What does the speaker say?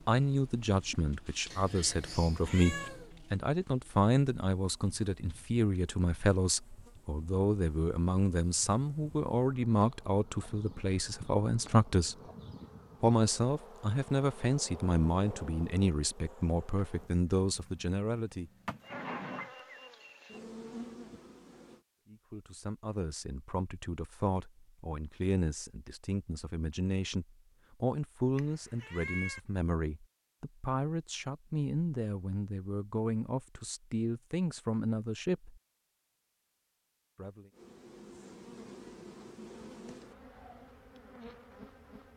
I knew the judgment which others had formed of me, and I did not find that I was considered inferior to my fellows, although there were among them some who were already marked out to fill the places of our instructors. For myself, I have never fancied my mind to be in any respect more perfect than those of the generality, equal to some others in promptitude of thought, or in clearness and distinctness of imagination, or in fullness and readiness of memory. The pirates shut me in there when they were going off to steal things from another ship. Traveling.